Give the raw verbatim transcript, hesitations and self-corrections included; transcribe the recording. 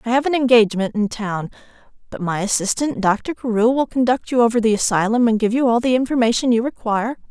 I have an engagement in town, but my assistant, Doctor Carew, will conduct you over the asylum and give you all the information you require.